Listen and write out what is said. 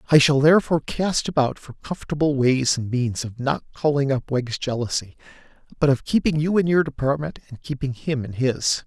I shall therefore cast about for comfortable ways and means of not calling up Wegg's jealousy, but of keeping you in your department and keeping him in his.